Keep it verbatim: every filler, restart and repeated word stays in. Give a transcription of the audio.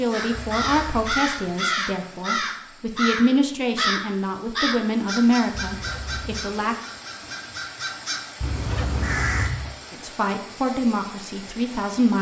For our protest is, therefore, with the administration and not with the women of America. If the lack its fight for democracy three thousand miles